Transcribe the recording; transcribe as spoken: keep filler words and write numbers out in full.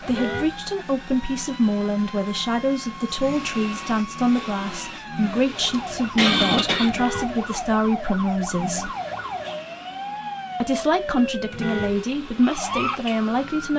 They had reached an open piece of moorland where the shadows of the tall trees danced on the grass, and great sheets of bluebird contrasted with the starry primroses. I dislike contradicting a lady, but must state that I am likely to know